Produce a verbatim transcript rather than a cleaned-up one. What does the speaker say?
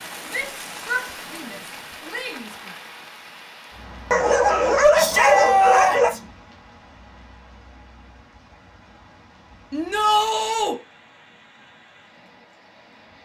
(no speech)